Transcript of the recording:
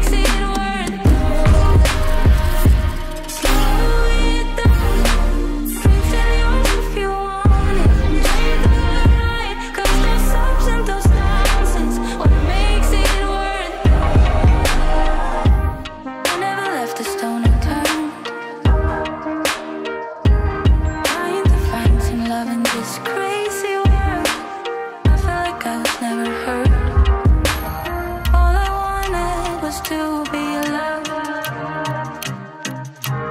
makes it worth. Slow it down, tell yours if you want it. Take the ride, 'cause those ups and those downs is what makes it worth. I never left a stone unturned, trying to find some love in this crazy world. I felt like I was never hurt. All I wanted was to be